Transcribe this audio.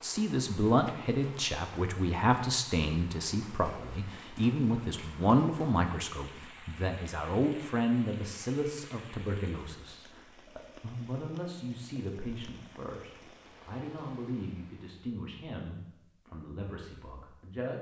See this blunt-headed chap which we have to stain to see properly, even with this wonderful microscope. That is our old friend the bacillus of tuberculosis. But unless you see the patient first, I do not believe you could distinguish him from the leprosy bug. Judge?